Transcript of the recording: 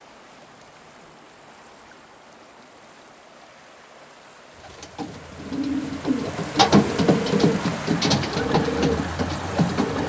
(no speech)